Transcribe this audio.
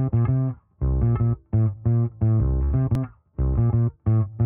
(no speech)